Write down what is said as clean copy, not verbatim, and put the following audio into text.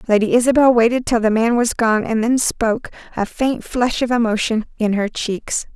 Lady Isabel waited till the man was gone, and then spoke, a faint flush of emotion in her cheeks.